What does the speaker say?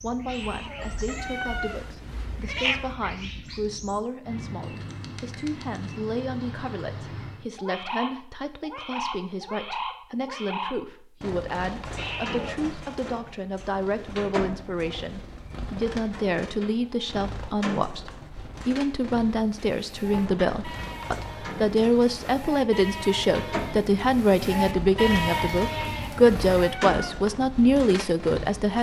One by one, as they took out the books, the space behind grew smaller and smaller. His two hands lay on the coverlet, his left hand tightly clasping his right. An excellent proof, he would add, of the truth of the doctrine of direct verbal inspiration. He did not dare to leave the shelf unwatched, even to run downstairs to ring the bell, but that there was ample evidence to show that the handwriting at the beginning of the book, good though it was not nearly so good as the